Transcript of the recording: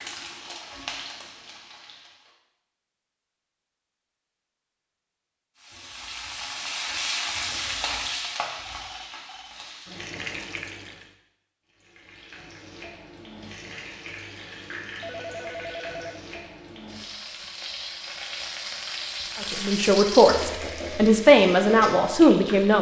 Been show with force, and his fame as an outlaw soon became known.